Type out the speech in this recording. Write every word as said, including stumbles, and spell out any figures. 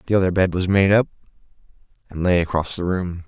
The other bed was made up and lay across the room.